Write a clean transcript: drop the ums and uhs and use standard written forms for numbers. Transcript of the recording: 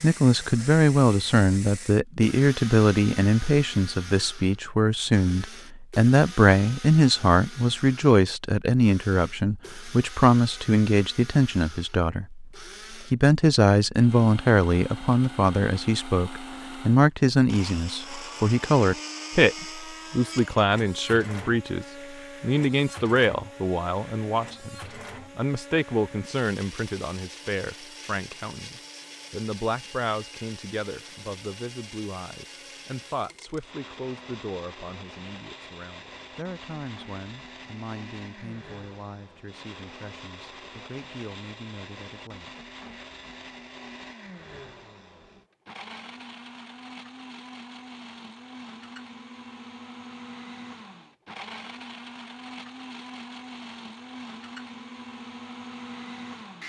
Nicholas could very well discern that the irritability and impatience of this speech were assumed, and that Bray, in his heart, was rejoiced at any interruption which promised to engage the attention of his daughter. He bent his eyes involuntarily upon the father as he spoke, and marked his uneasiness, for he colored. Pitt, loosely clad in shirt and breeches, leaned against the rail the while and watched him. Unmistakable concern imprinted on his fair, frank countenance. Then the black brows came together above the vivid blue eyes, and thought swiftly closed the door upon his immediate surroundings. There are times when, the mind being painfully alive to receive impressions, a great deal may be noted at a glance.